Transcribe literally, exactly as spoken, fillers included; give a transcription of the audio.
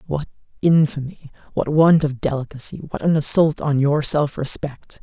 What infamy, what want of delicacy, what an assault on your self-respect!